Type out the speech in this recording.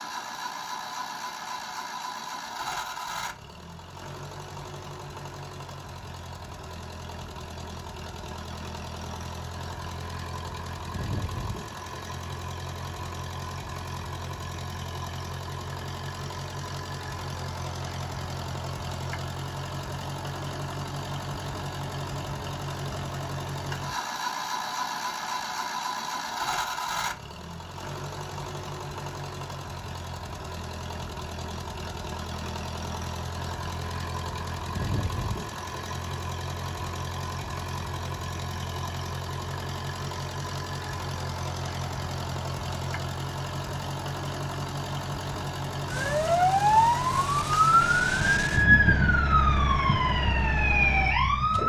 (no speech)